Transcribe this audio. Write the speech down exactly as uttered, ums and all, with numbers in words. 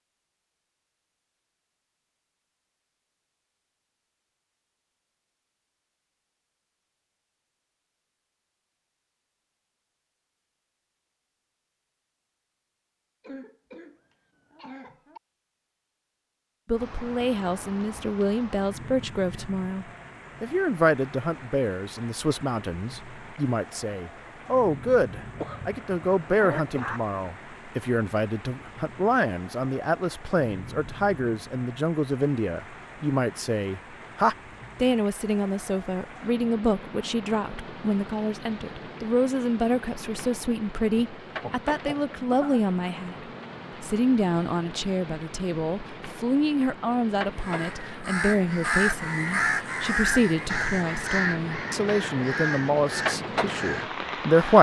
Build a playhouse in Mister William Bell's birch grove tomorrow. If you're invited to hunt bears in the Swiss mountains, you might say, "Oh, good, I get to go bear hunting tomorrow." If you're invited to hunt lions on the Atlas Plains or tigers in the jungles of India, you might say, "Ha!" Diana was sitting on the sofa, reading a book which she dropped when the callers entered. The roses and buttercups were so sweet and pretty. I thought they looked lovely on my head. Sitting down on a chair by the table, flinging her arms out upon it, and burying her face in me, she proceeded to cry stormily. Isolation within the mollusk's tissue. They're white.